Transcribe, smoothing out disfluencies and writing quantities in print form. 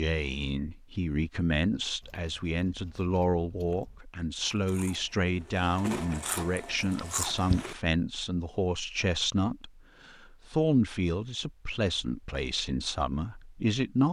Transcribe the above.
"Jane," he recommenced as we entered the laurel walk and slowly strayed down in the direction of the sunk fence and the horse-chestnut. "Thornfield is a pleasant place in summer, is it not?